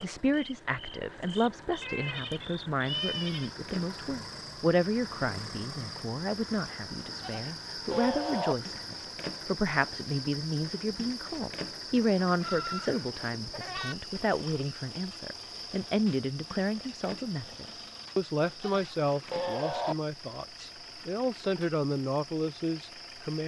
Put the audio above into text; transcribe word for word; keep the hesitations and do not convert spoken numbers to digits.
The spirit is active, and loves best to inhabit those minds where it may meet with the most worth. Whatever your crime be, therefore, I would not have you despair, but rather rejoice at it, for perhaps it may be the means of your being called. He ran on for a considerable time with this taunt, without waiting for an answer, and ended in declaring himself a Methodist. I was left to myself, lost in my thoughts. They all centered on the Nautilus's